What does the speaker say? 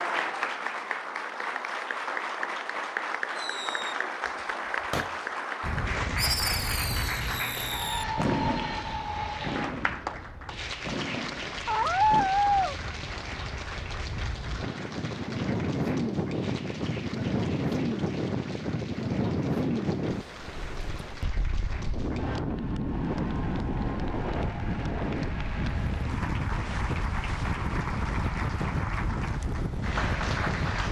(no speech)